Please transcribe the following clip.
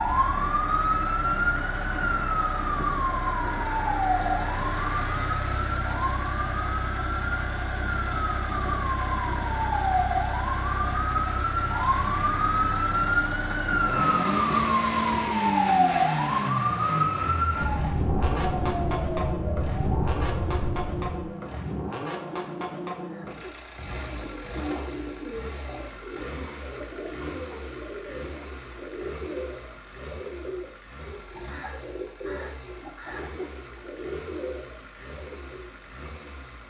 (no speech)